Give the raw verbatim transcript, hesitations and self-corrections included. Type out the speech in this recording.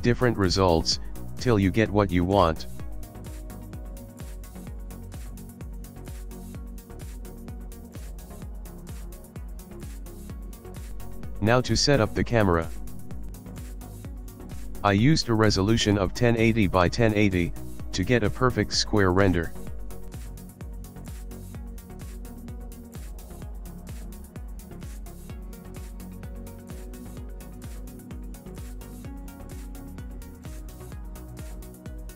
different results, till you get what you want. Now to set up the camera. I used a resolution of ten eighty by ten eighty, to get a perfect square render.